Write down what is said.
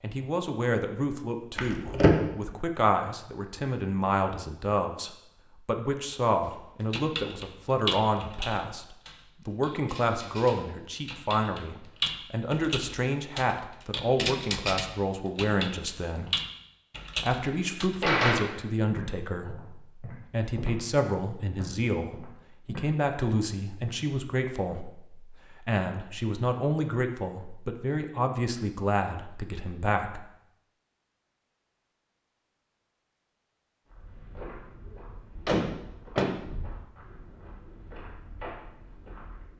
And he was aware that Ruth looked too, with quick eyes that were timid and mild as a dove's, but which saw, in a look that was a flutter on and past, the working class girl in her cheap finery and under the strange hat that all working class girls were wearing just then. After each fruitful visit to the undertaker—and he paid several in his zeal—he came back to Lucy and she was grateful. And she was not only grateful but very obviously glad to get him back.